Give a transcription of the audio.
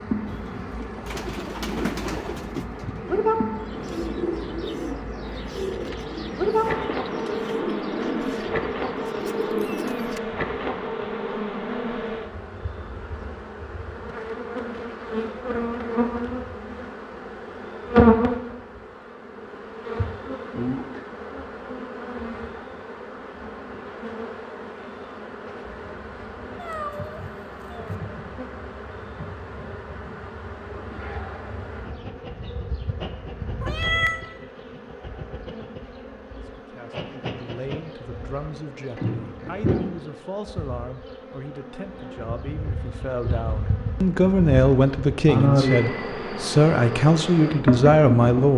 Drums of jeopardy. Either he was a false alarm, or he'd attempt the job even if he fell down. Gouvernail went to the king and said, "Sir, I counsel you to desire my lord